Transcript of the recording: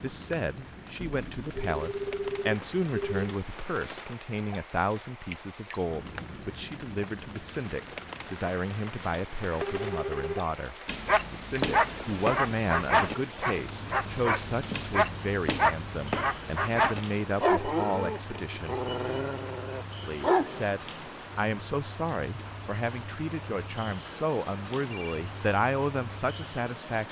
This said, she went to the palace, and soon returned with a purse containing 1,000 pieces of gold, which she delivered to the syndic, desiring him to buy apparel for the mother and daughter. The syndic, who was a man of a good taste, chose such as were very handsome, and had them made up with all expedition. The lady said, "I am so sorry for having treated your charms so unworthily, that I owe them such a satisfaction